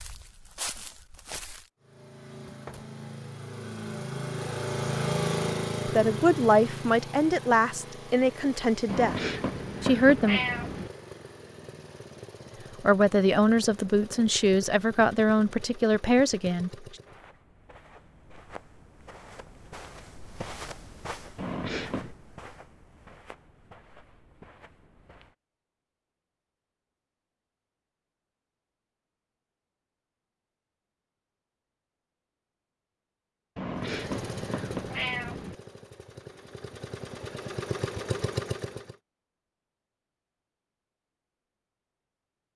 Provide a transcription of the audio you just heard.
That a good life might end at last in a contented death. She heard them. Or whether the owners of the boots and shoes ever got their own particular pairs again.